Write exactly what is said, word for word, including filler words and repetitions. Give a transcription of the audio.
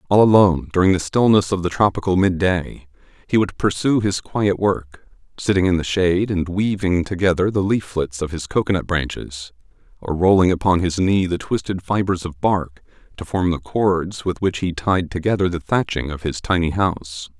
All alone, during the stillness of the tropical midday, he would pursue his quiet work, sitting in the shade and weaving together the leaflets of his coconut branches, or rolling upon his knee the twisted fibers of bark to form the cords with which he tied together the thatching of his tiny house.